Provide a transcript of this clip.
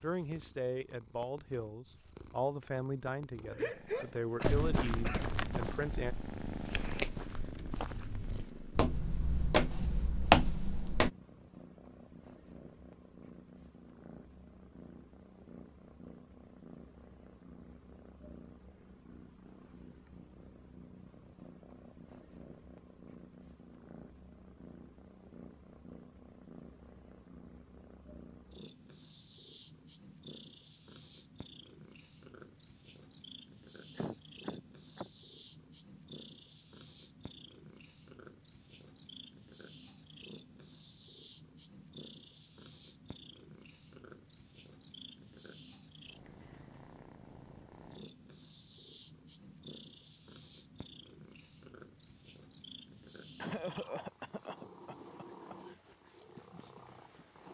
During his stay at Bald Hills, all the family dined together, but they were ill at ease, and Prince Andrew